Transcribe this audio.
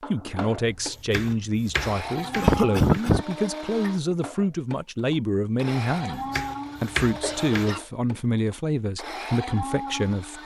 You cannot exchange these trifles for clothes, because clothes are the fruit of much labour of many hands. And fruits too of unfamiliar flavours, and the confection of